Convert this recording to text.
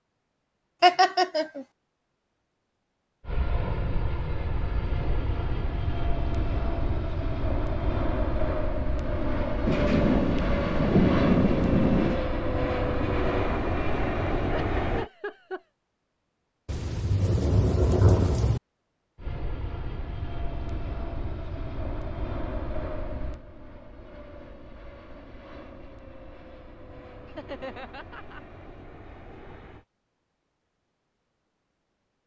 (no speech)